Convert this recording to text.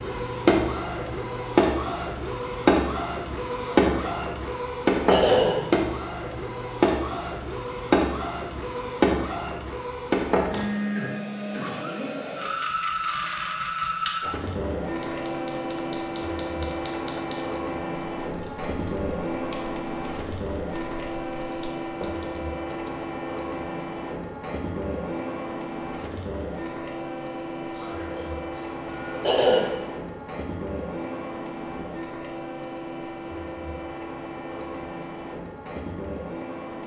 (no speech)